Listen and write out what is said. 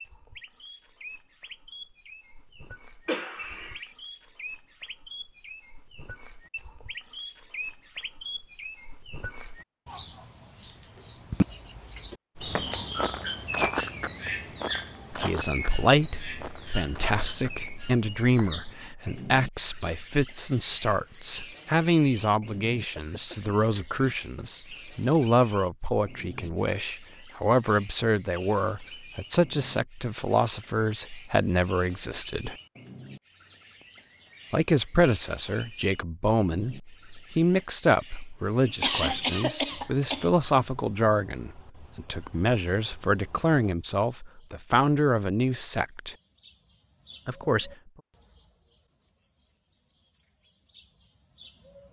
He is unpolite, fantastic, and a dreamer, and acts by fits and starts. Having these obligations to the Rosicrucians, no lover of poetry can wish, however absurd they were, that such a sect of philosophers had never existed. Like his predecessor, Jacob Boehme, he mixed up religious questions with his philosophical jargon, and took measures for declaring himself the founder of a new sect. Of course,